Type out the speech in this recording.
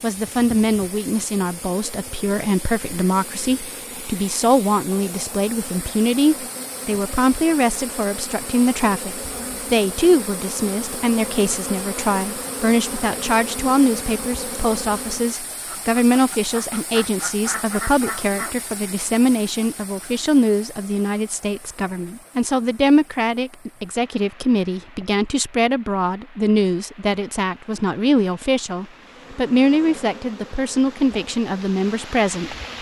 Was the fundamental weakness in our boast of pure and perfect democracy to be so wantonly displayed with impunity? They were promptly arrested for obstructing the traffic. They, too, were dismissed, and their cases never tried, furnished without charge to all newspapers, post offices, government officials, and agencies of a public character for the dissemination of official news of the United States government. And so the Democratic Executive Committee began to spread abroad the news that its act was not really official, but merely reflected the personal conviction of the members present,